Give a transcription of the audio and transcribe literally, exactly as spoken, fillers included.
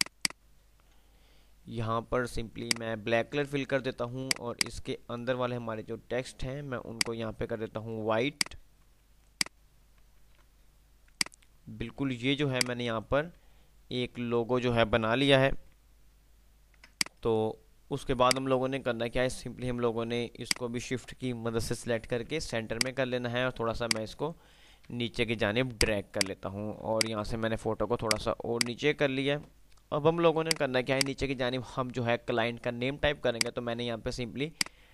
यहाँ पर सिंपली मैं ब्लैक कलर फिल कर देता हूँ और इसके अंदर वाले हमारे जो टेक्स्ट हैं मैं उनको यहाँ पे कर देता हूँ वाइट। बिल्कुल ये जो है मैंने यहाँ पर एक लोगो जो है बना लिया है। तो उसके बाद हम लोगों ने करना क्या है, सिंपली हम लोगों ने इसको भी शिफ्ट की मदद से सिलेक्ट करके सेंटर में कर लेना है और थोड़ा सा मैं इसको नीचे की जानिब ड्रैग कर लेता हूँ और यहाँ से मैंने फ़ोटो को थोड़ा सा और नीचे कर लिया। अब हम लोगों ने करना क्या है, नीचे की जानिब हम जो है क्लाइंट का नेम टाइप करेंगे। तो मैंने यहाँ पे सिंपली